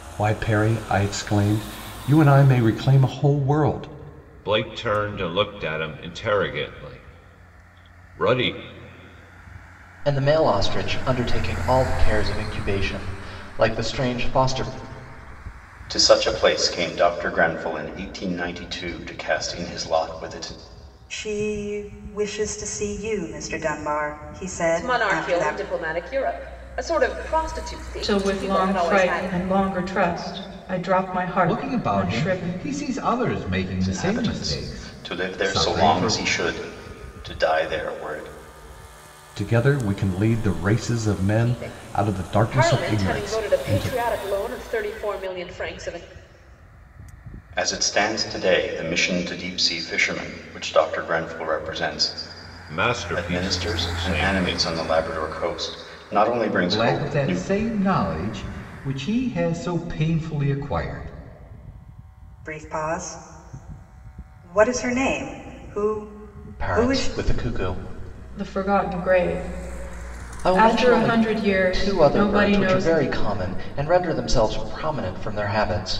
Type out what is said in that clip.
"Why, Perry," I exclaimed, "you and I may reclaim a whole world." Blake turned and looked at him interrogatingly. "Ruddy." "And the male ostrich undertaking all the cares of incubation, like the strange foster..." To such a place came Dr. Grenfell in 1892 to cast in his lot with it. "She wishes to see you, Mr. Dunbar," he said. "It's monarchical and diplomatic Europe. A sort of prostitute thing." So with long fright and longer trust, I dropped my heart. Looking about him, he sees others making the same mistakes. To live there so long as he should, to die there were it. Together we can lead the races of men out of the darkness of ignorance. Parliament having voted a patriotic loan of 34 million francs of it. As it stands today, the mission to deep-sea fishermen, which Dr. Grenfell represents, administers and animates on the Labrador coast, not only brings hope of that same knowledge which he has so painfully acquired. Brief pause. What is her name? Who is with the cuckoo? The forgotten grave. After 100 years, two other birds which are very common and render themselves prominent from their habits.